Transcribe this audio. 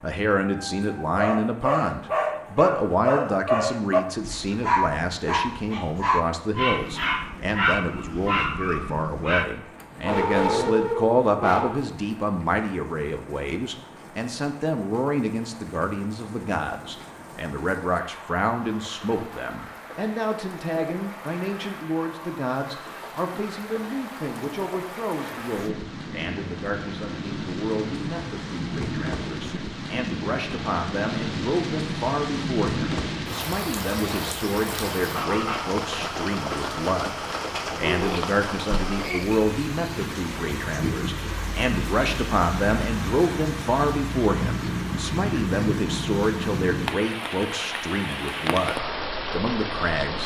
A heron had seen it lying in a pond, but a wild duck and some reeds had seen it last as she came home across the hills, and then it was roaming very far away. And again Slid called up out of his deep a mighty array of waves, and sent them roaring against the guardians of the gods, and the red rocks frowned and smote them. And now, Tintaggon, thine ancient lords, the gods, are facing a new thing which overthrows the old. And in the darkness underneath the world he met the three great travelers, and he rushed upon them and drove them far before him, smiting them with his sword till their great throats streamed with blood. And in the darkness underneath the world he met the three great travelers, and rushed upon them and drove them far before him, smiting them with his sword till their great throats streamed with blood. Among the crags